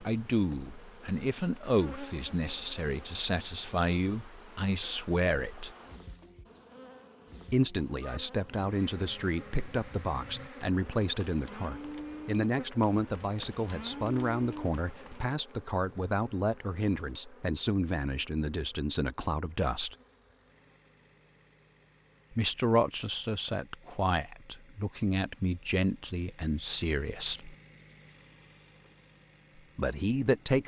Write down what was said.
"I do; and if an oath is necessary to satisfy you, I swear it." Instantly I stepped out into the street, picked up the box, and replaced it in the cart. In the next moment the bicycle had spun round the corner, past the cart without let or hindrance, and soon vanished in the distance in a cloud of dust. Mr. Rochester sat quiet, looking at me gently and serious. "But he that takes